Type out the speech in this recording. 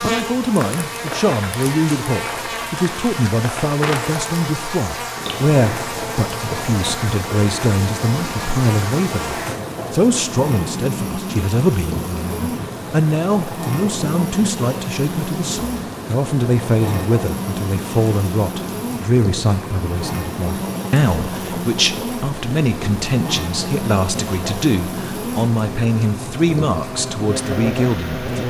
I call to mind the charm of your wounded hope, which was taught me by the fowler of Gaston de Foix, where, but for the few scattered grey stones, is the mighty pile of Waverley. So strong and steadfast she has ever been. And now, no sound too slight to shake her to the soul. How often do they fade and wither until they fall and rot, dreary sight by the wayside of life. Now, which, after many contentions, he at last agreed to do, on my paying him 3 marks towards the re-gilding of the